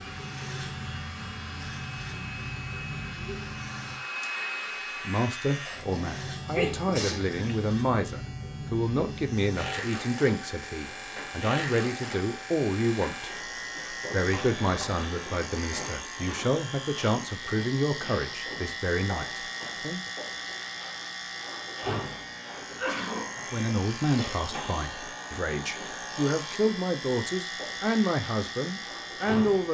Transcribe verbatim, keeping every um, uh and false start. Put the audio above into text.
Master or Max, I am tired of living with a miser who will not give me enough to eat and drink, said he, and I am ready to do all you want. Very good, my son, replied the minister. You shall have the chance of proving your courage this very night. When an old man passed by, rage, you have killed my daughters and my husband and all the